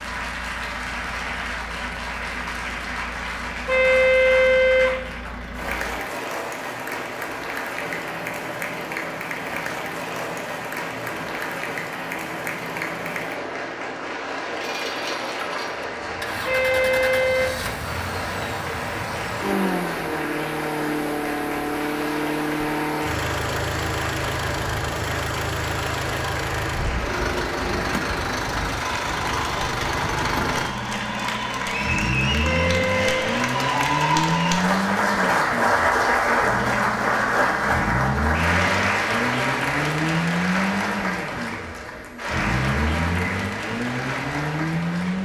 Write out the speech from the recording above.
(no speech)